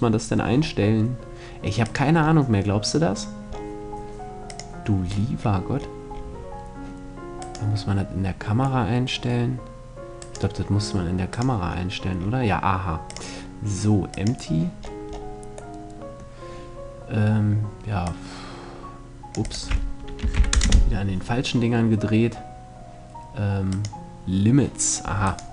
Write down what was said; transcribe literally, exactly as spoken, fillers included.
man das denn einstellen? Ich habe keine Ahnung mehr, glaubst du das? Du lieber Gott. Da muss man das in der Kamera einstellen. Ich glaube, das muss man in der Kamera einstellen, oder? Ja, aha. So, empty. Ähm, ja. Ups. Wieder an den falschen Dingern gedreht. Ähm, Limits. Aha.